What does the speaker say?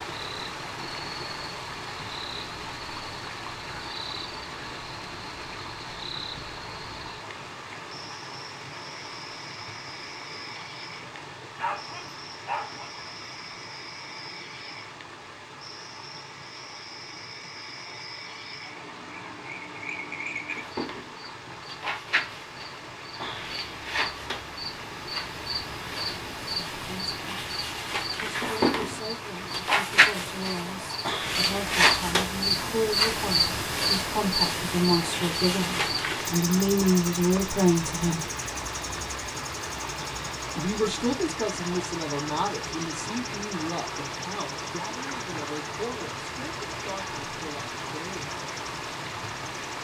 Contact with the master of the way, and the meaning was all plain to him. We were still discussing this in another matter when the sea grew up and out, gathering another portal, straight to the darkness for like day.